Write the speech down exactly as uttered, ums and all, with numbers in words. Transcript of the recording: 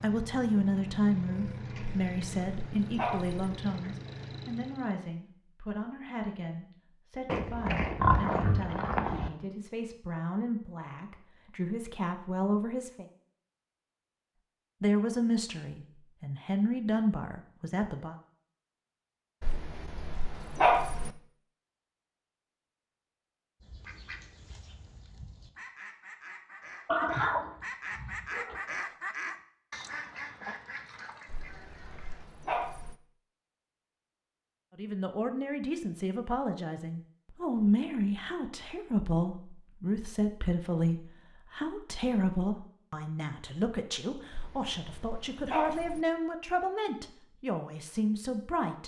I will tell you another time, Ruth, Mary said in equally low tones, and then rising, put on her hat again, said goodbye, and went out. He painted his face brown and black, drew his cap well over his face. There was a mystery, and Henry Dunbar was at the bottom. Not even the ordinary decency of apologizing. "Oh, Mary, how terrible," Ruth said pitifully. "How terrible." "Why, now, to look at you, I should have thought you could hardly have known what trouble meant. You always seemed so bright